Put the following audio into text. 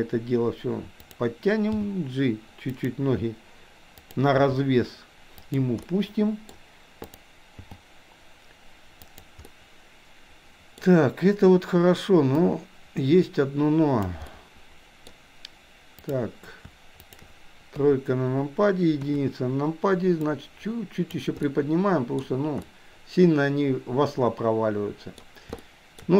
Это дело все. Подтянем G, чуть-чуть ноги на развес ему пустим. Так, это вот хорошо, но есть одно но. Так, тройка на нампаде, единица на нампаде, значит чуть-чуть еще приподнимаем, потому что, ну, сильно они в осла проваливаются. Ну,